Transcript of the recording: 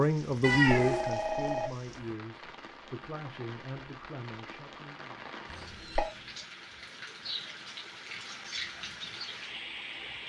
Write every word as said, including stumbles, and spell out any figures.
The roaring of the wheels has filled my ears, the clashing and the clamour shut me down.